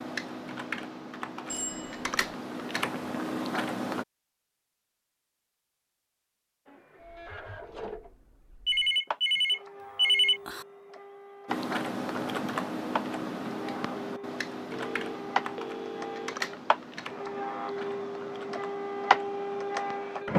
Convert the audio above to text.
(no speech)